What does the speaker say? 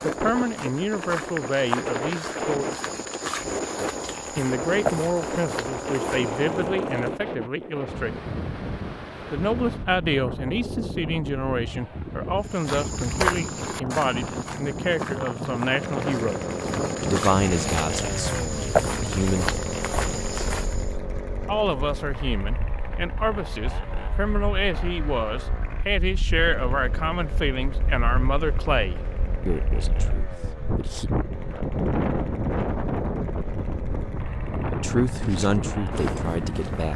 The permanent and universal value of these quotes in the great moral principles which they vividly and effectively illustrate. The noblest ideals in each succeeding generation are often thus concretely embodied in the character of some national hero. Divine is God's answer. Human. All of us are human, and Arbaces, criminal as he was, had his share of our common feelings and our mother clay. It was truth whose untruth they tried to get back.